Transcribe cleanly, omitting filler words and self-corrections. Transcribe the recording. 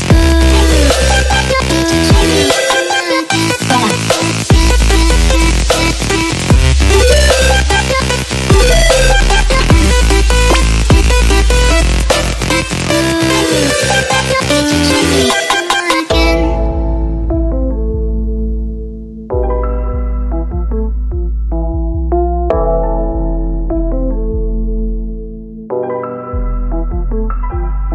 (no speech)